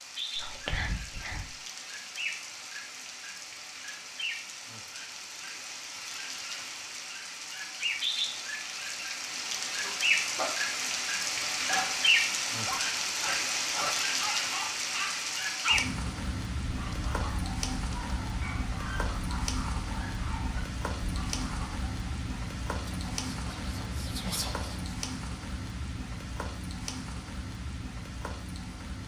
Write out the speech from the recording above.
(no speech)